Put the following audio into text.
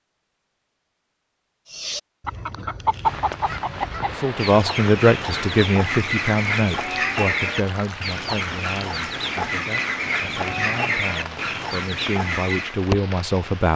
Thought of asking the directors to give me a £50 note so I could go home to my friends in Ireland, and for that I paid £9 for a machine by which to wheel myself about.